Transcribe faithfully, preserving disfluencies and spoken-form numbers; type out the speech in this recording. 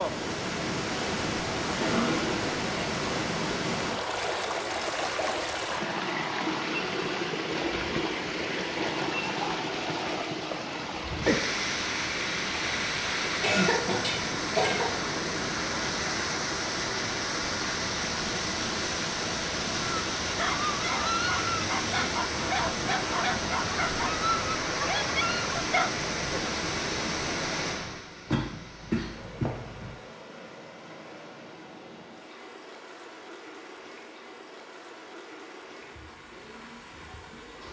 (no speech)